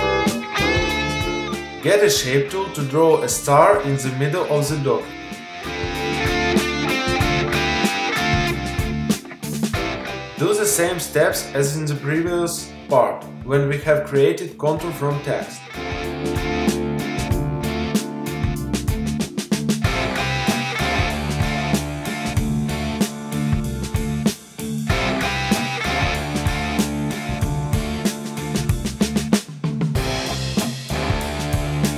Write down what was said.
Get a shape tool to draw a star in the middle of the dog. Do the same steps as in the previous part, when we have created contour from text.